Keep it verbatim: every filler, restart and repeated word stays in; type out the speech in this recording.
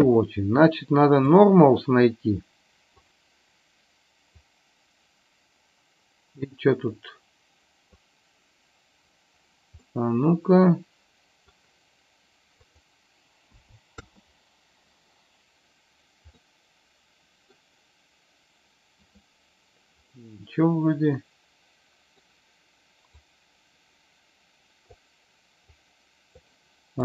Очень. Значит, надо normals найти. И что тут? А ну-ка. Ничего вроде.